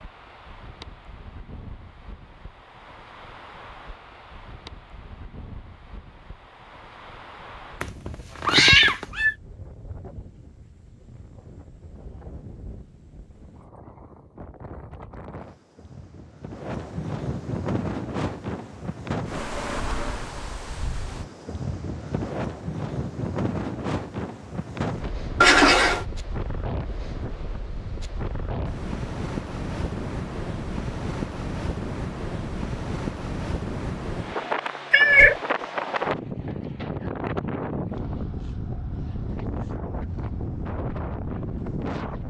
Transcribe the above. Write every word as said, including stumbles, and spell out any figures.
(no speech)